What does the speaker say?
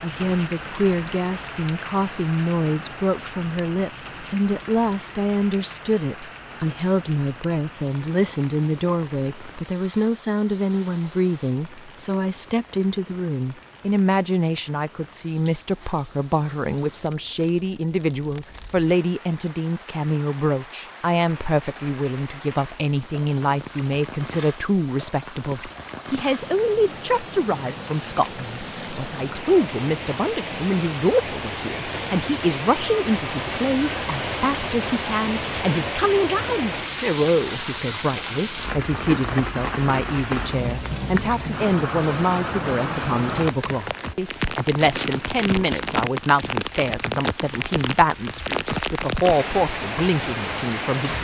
Again the queer gasping, coughing noise broke from her lips, and at last I understood it. I held my breath and listened in the doorway, but there was no sound of anyone breathing, so I stepped into the room. In imagination I could see Mr. Parker bartering with some shady individual for Lady Enterdean's cameo brooch. I am perfectly willing to give up anything in life you may consider too respectable. He has only just arrived from Scotland, but I told him Mr. Bundercombe and his daughter were here, and he is rushing into his clothes as fast as he can, and is coming down. Hello, he said brightly, as he seated himself in my easy chair, and tapped the end of one of my cigarettes upon the tablecloth. And in less than 10 minutes I was mounting the stairs of number 17 Banton Street, with the hall porter blinking at me from his